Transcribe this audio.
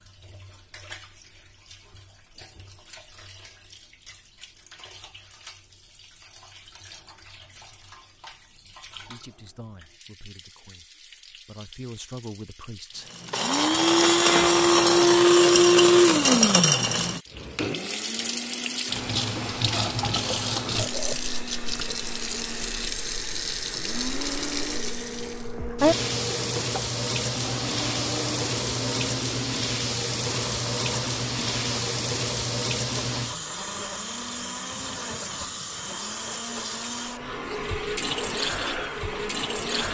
Egypt is thine, repeated the queen, but I feel a struggle with the priests.